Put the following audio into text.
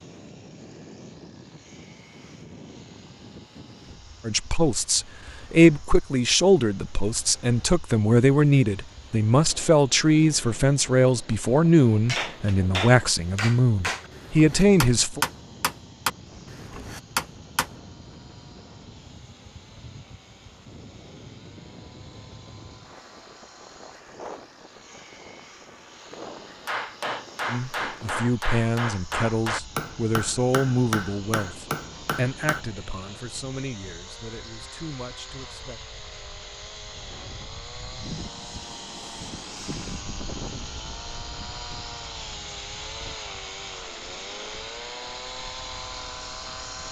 large posts. Abe quickly shouldered the posts and took them where they were needed. They must fell trees for fence rails before noon and in the waxing of the moon. He attained his full a few pans and kettles were their sole movable wealth, and acted upon for so many years that it was too much to expect.